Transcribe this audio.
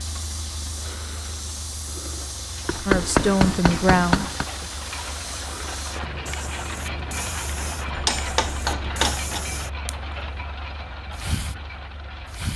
of stone from the ground.